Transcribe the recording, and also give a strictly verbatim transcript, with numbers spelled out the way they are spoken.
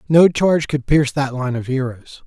No charge could pierce that line of heroes.